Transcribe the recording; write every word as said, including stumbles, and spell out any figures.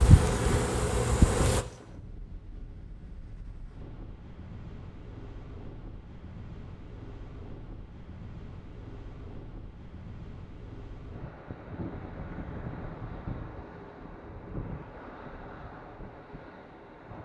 (no speech)